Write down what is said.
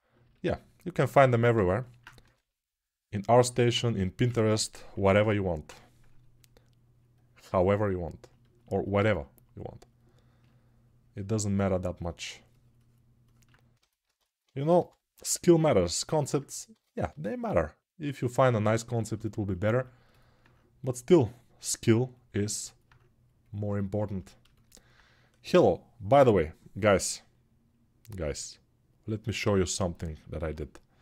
Yeah, you can find them everywhere. In ArtStation, in Pinterest, whatever you want. However you want. Or whatever you want. It doesn't matter that much. You know, skill matters. Concepts, yeah, they matter. If you find a nice concept, it will be better. But still, skill is more important. Hello, by the way, guys, let me show you something that I did.